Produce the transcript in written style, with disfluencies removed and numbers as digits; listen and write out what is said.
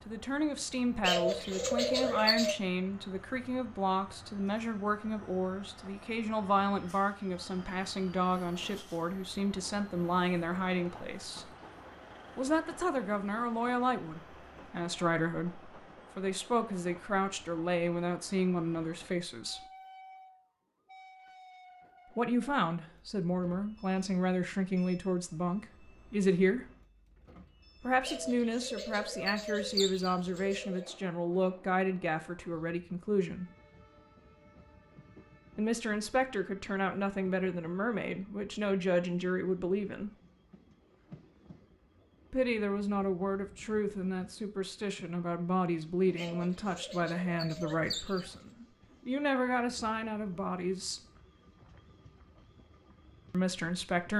To the turning of steam paddles, to the clinking of iron chain, to the creaking of blocks, to the measured working of oars, to the occasional violent barking of some passing dog on shipboard who seemed to scent them lying in their hiding place. "Was that the t'other governor, or Lawyer Lightwood?" asked Riderhood, for they spoke as they crouched or lay without seeing one another's faces. "What you found," said Mortimer, glancing rather shrinkingly towards the bunk. "Is it here?" Perhaps its newness, or perhaps the accuracy of his observation of its general look, guided Gaffer to a ready conclusion. And Mr. Inspector could turn out nothing better than a mermaid, which no judge and jury would believe in. Pity there was not a word of truth in that superstition about bodies bleeding when touched by the hand of the right person. You never got a sign out of bodies, Mr. Inspector.